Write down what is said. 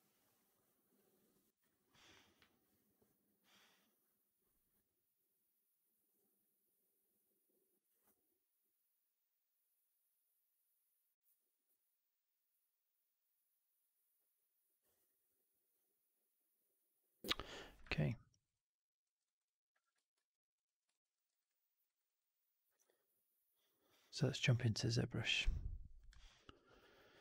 Okay. So let's jump into ZBrush.